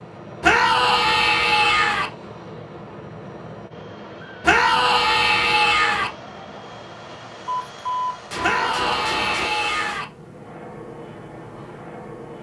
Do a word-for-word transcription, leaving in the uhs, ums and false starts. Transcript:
(no speech)